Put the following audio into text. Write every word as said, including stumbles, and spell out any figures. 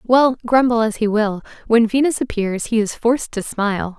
Well, grumble as he will, when Venus appears he is forced to smile.